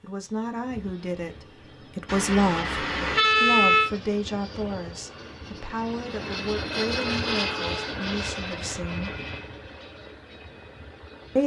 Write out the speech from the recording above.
It was not I who did it. It was love. Love for Dejah Thoris, the power that would work greater miracles than Lucy had seen.